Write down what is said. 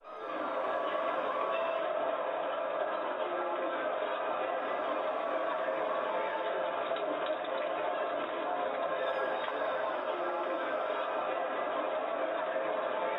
(no speech)